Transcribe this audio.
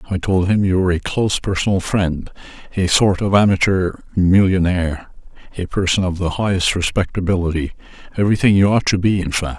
I told him you were a close personal friend, a sort of amateur millionaire, a person of the highest respectability, everything you ought to be, in fact.